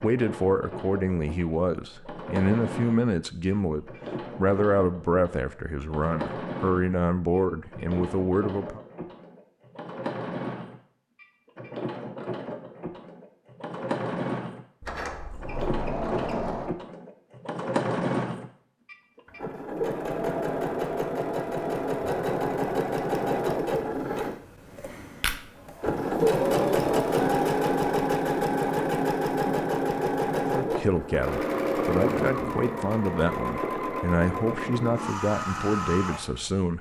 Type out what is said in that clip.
Waited for accordingly he was, and in a few minutes Gimlet, rather out of breath after his run, hurried on board, and with a word of Kittle Cattle, but I've got quite fond of that one, and I hope she's not forgotten poor David so soon.